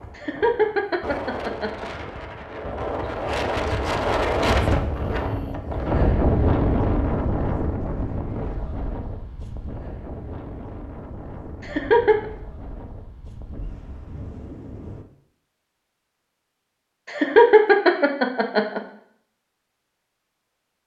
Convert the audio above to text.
(no speech)